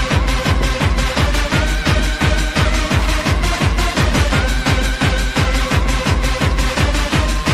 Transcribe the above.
(no speech)